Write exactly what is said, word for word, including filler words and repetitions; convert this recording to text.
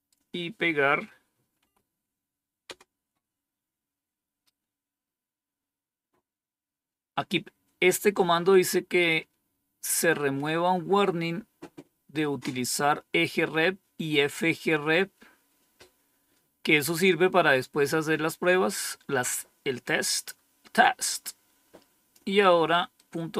y pegar. Aquí este comando dice que se remueva un warning de utilizar egrep y fgrep, que eso sirve para después hacer las pruebas, las, el test, test. Y ahora punto